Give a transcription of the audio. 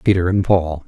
Peter and Paul.